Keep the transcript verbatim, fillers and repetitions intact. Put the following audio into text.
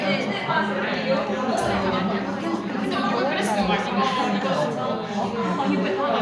(no speech)